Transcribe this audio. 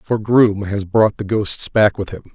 for Groom has brought the ghosts back with him.